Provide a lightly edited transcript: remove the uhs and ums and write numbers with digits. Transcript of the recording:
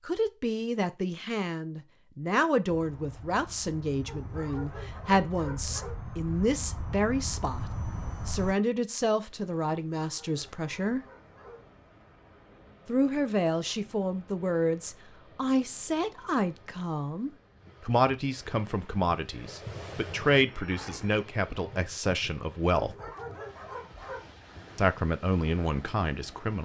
Could it be that the hand now adorned with Ralph's engagement ring had once, in this very spot, surrendered itself to the riding master's pressure? Through her veil she formed the words, "I said I'd come." Commodities come from commodities, but trade produces no capital accession of wealth. Sacrament only in one kind is criminal.